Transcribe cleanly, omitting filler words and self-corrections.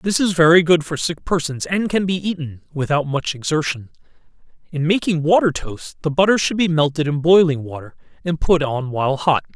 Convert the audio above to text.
This is very good for sick persons and can be eaten without much exertion. In making water toast, the butter should be melted in boiling water and put on while hot.